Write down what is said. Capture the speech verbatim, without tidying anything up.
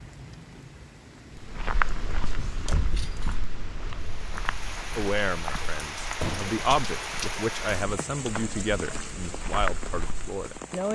Aware, my friends, of the object with which I have assembled you together in this wild part of Florida. No